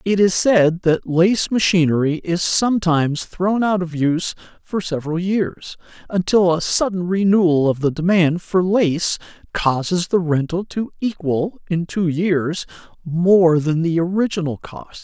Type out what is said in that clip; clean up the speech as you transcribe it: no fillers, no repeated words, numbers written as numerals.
It is said that lace machinery is sometimes thrown out of use for several years, until a sudden renewal of the demand for lace causes the rental to equal, in 2 years, more than the original cost.